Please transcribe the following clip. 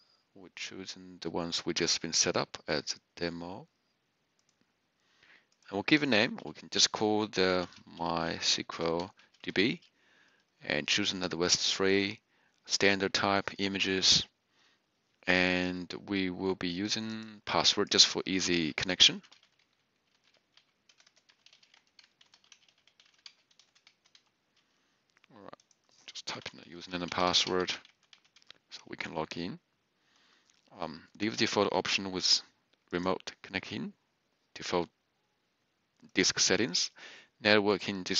We've chosen the ones we just been set up as a demo. And we'll give a name. We can just call the MySQL DB and choose another WS3 standard type images. And we will be using password just for easy connection. All right, just type in the username and password so we can log in. Leave the default option with remote connecting, default disk settings, networking